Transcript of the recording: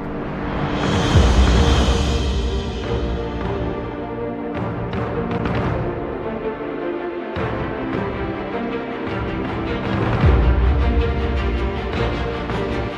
(no speech)